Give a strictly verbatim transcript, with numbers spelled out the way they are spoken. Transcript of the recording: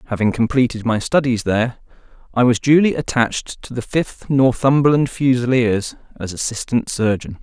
Having completed my studies there, I was duly attached to the fifth Northumberland Fusiliers as assistant surgeon.